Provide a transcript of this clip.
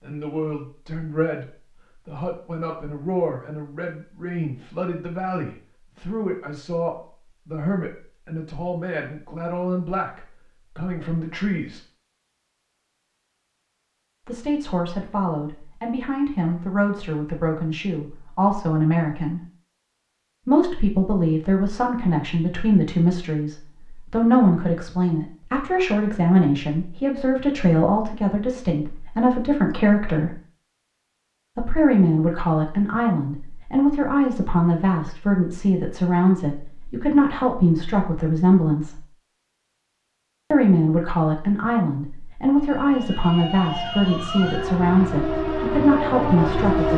Then the world turned red. The hut went up in a roar, and a red rain flooded the valley. Through it I saw the hermit and a tall man clad all in black, coming from the trees. The state's horse had followed, and behind him the roadster with the broken shoe, also an American. Most people believed there was some connection between the two mysteries, though no one could explain it. After a short examination, he observed a trail altogether distinct and of a different character. A prairie man would call it an island, and with your eyes upon the vast, verdant sea that surrounds it, you could not help being struck with the resemblance. A prairie man would call it an island, and with your eyes upon the vast, verdant sea that surrounds it, you could not help being struck with the